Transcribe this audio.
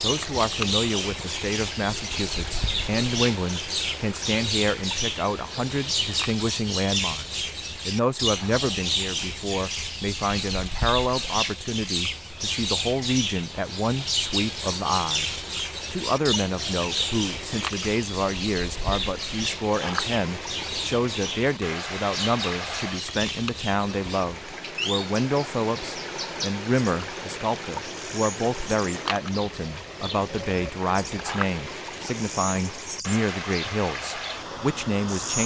Those who are familiar with the state of Massachusetts and New England can stand here and pick out 100 distinguishing landmarks, and those who have never been here before may find an unparalleled opportunity to see the whole region at one sweep of the eye. Two other men of note who, since the days of our years are but 70, shows that their days without number should be spent in the town they love, were Wendell Phillips and Rimmer the sculptor, who are both buried at Milton, about the bay derived its name, signifying near the great hills, which name was changed